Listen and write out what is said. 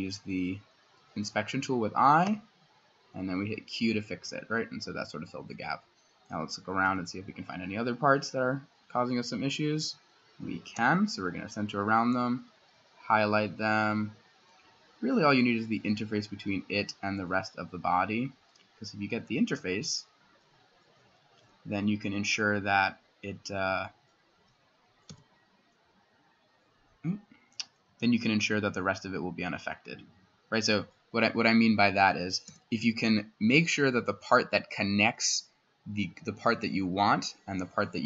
use the inspection tool with I, and then we hit Q to fix it, right? And so that sort of filled the gap. Now let's look around and see if we can find any other parts that are causing us some issues. We can, so we're going to center around them, highlight them. Really all you need is the interface between it and the rest of the body, because if you get the interface, then you can ensure that it the rest of it will be unaffected, right? So what I mean by that is, if you can make sure that the part that connects the part that you want and the part that